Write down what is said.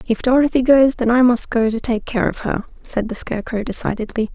"If Dorothy goes, then I must go to take care of her," said the Scarecrow decidedly.